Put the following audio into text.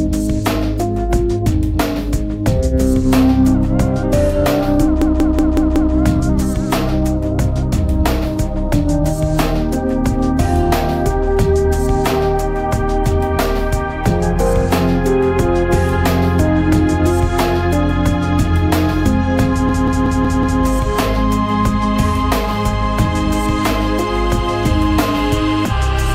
(no speech)